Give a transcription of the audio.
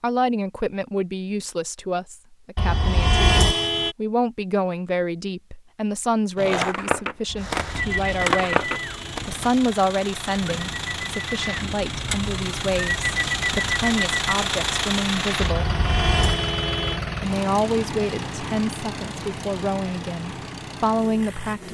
Our lighting equipment would be useless to us, the captain answered. We won't be going very deep, and the sun's rays will be sufficient to light our way. The sun was already sending sufficient light under these waves. The tiniest objects remained visible, and they always waited 10 seconds before rowing again, following the practice